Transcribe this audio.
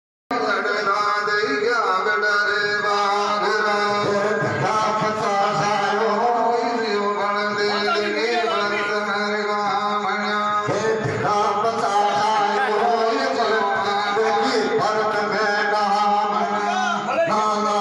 (no speech)